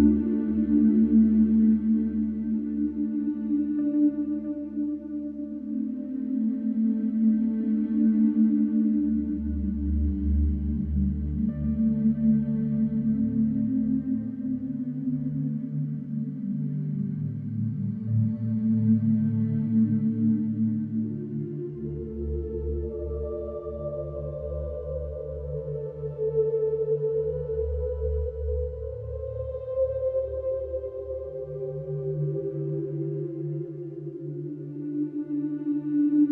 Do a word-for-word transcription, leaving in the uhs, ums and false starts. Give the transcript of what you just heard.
(no speech)